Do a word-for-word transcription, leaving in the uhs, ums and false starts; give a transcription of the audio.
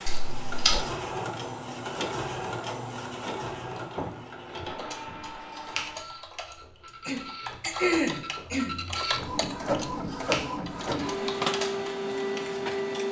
(no speech)